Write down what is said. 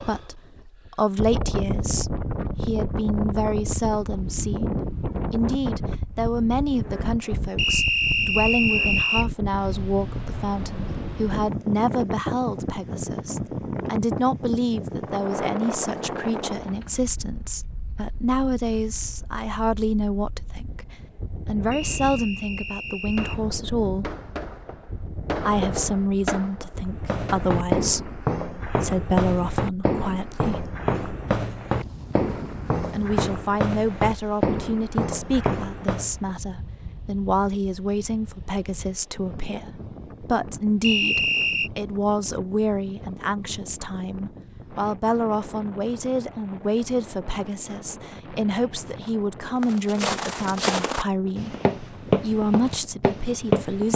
But of late years he had been very seldom seen. Indeed, there were many of the country folks, dwelling within half an hour's walk of the fountain, who had never beheld Pegasus, and did not believe that there was any such creature in existence. But nowadays I hardly know what to think, and very seldom think about the winged horse at all." "I have some reason to think otherwise," said Bellerophon quietly. "And we shall find no better opportunity to speak about this matter than while he is waiting for Pegasus to appear. But, indeed, it was a weary and anxious time, while Bellerophon waited and waited for Pegasus, in hopes that he would come and drink at the fountain of Pirene. You are much to be pitied for losing